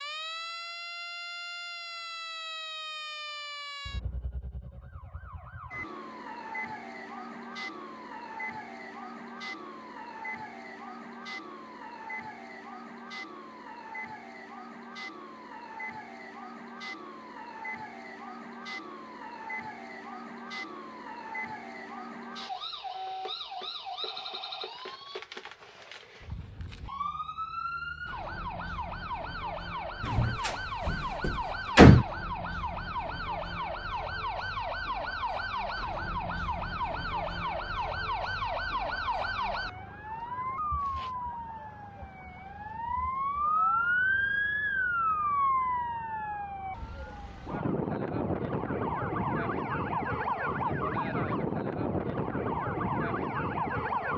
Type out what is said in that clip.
(no speech)